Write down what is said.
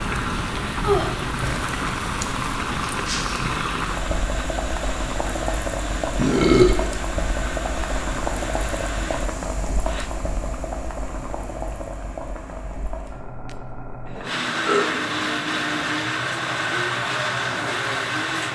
(no speech)